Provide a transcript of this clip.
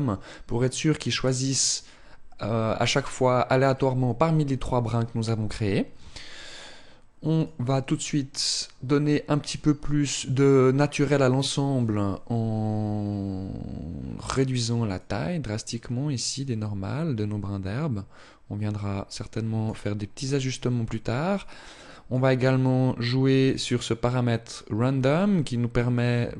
pour être sûr qu'il choisisse à chaque fois aléatoirement parmi les 3 brins que nous avons créés. On va tout de suite donner un petit peu plus de naturel à l'ensemble en réduisant la taille drastiquement ici des normales de nos brins d'herbe. On viendra certainement faire des petits ajustements plus tard. On va également jouer sur ce paramètre random qui nous permet